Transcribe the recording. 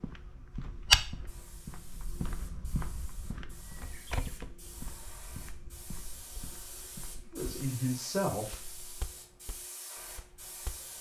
In himself